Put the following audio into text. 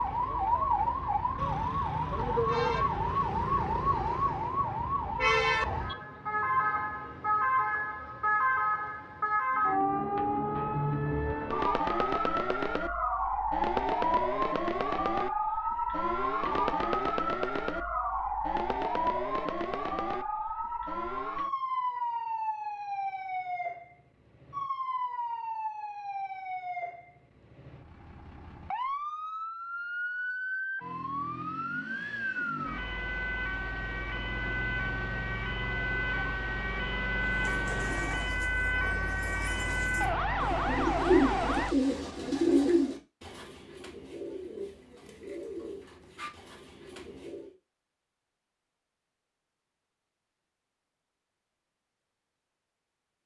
(no speech)